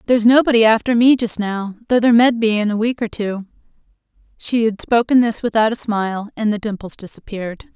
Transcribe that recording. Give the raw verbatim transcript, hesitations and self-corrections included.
There's nobody after me just now, though there med be in a week or two." She had spoken this without a smile, and the dimples disappeared.